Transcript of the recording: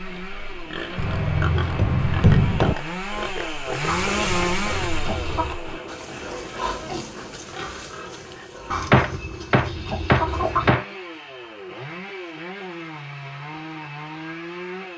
(no speech)